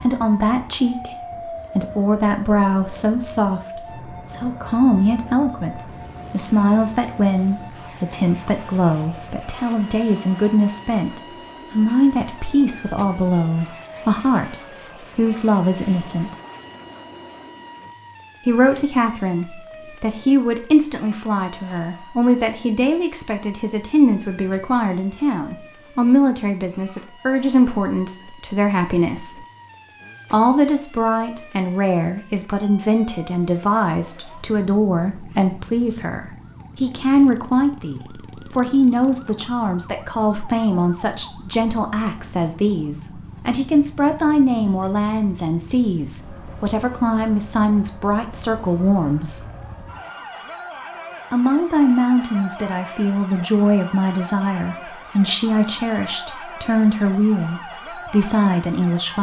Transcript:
and on that cheek, and o'er that brow so soft, so calm yet eloquent, the smiles that win, the tints that glow, but tell of days in goodness spent, a mind at peace with all below, a heart whose love is innocent. He wrote to Catherine that he would instantly fly to her, only that he daily expected his attendance would be required in town, on military business of urgent importance to their happiness. All that is bright and rare is but invented and devised to adore and please her. He can requite thee, for he knows the charms that call fame on such gentle acts as these, and he can spread thy name o'er lands and seas, whatever clime the sun's bright circle warms. Among thy mountains did I feel the joy of my desire, and she I cherished turned her wheel beside an English fire.